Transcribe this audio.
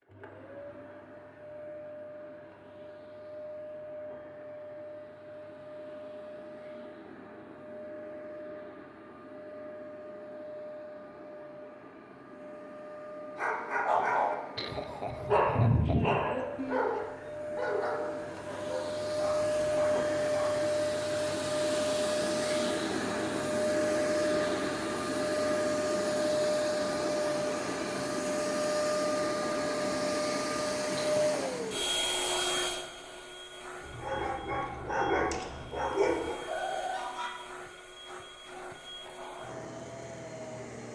(no speech)